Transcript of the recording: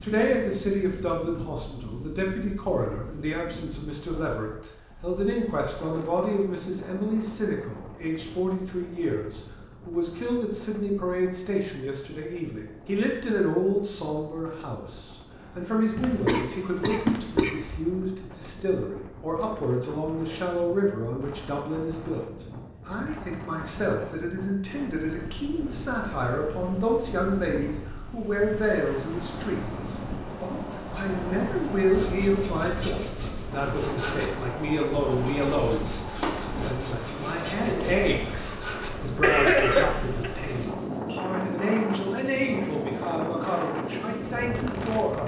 To-day at the City of Dublin Hospital the Deputy Coroner, in the absence of Mr. Leverett, held an inquest on the body of Mrs. Emily Sinico, aged 43 years, who was killed at Sydney Parade Station yesterday evening. He lived in an old, sombre house, and from his windows he could look into the disused distillery, or upwards along the shallow river on which Dublin is built. I think myself that it is intended as a keen satire upon those young ladies who wear veils in the streets. But I never will yield my point. That was a mistake. Like me alone. My head aches. His brows contracted with pain. Pardon, an angel, Michal Makarovich. I thank you for her.